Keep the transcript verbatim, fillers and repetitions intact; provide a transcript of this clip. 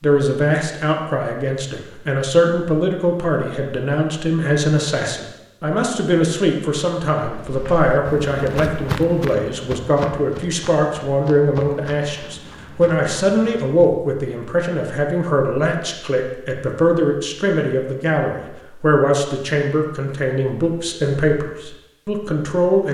There was a vast outcry against him, and a certain political party had denounced him as an assassin. I must have been asleep for some time, for the fire, which I had left in full blaze, was gone to a few sparks wandering among the ashes, when I suddenly awoke with the impression of having heard a latch click at the further extremity of the gallery, where was the chamber containing books and papers. Control